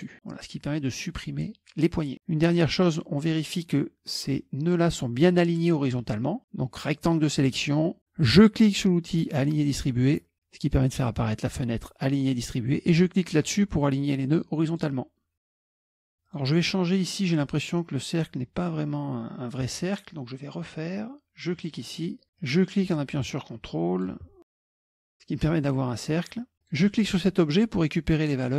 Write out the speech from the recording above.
plus. Voilà, ce qui permet de supprimer les poignées. Une dernière chose, on vérifie que ces nœuds-là sont bien alignés horizontalement. Donc rectangle de sélection, je clique sur l'outil aligner distribuer, ce qui permet de faire apparaître la fenêtre aligner distribuer, et je clique là-dessus pour aligner les nœuds horizontalement. Alors je vais changer ici, j'ai l'impression que le cercle n'est pas vraiment un vrai cercle, donc je vais refaire, je clique ici, je clique en appuyant sur CTRL, ce qui me permet d'avoir un cercle. Je clique sur cet objet pour récupérer les valeurs.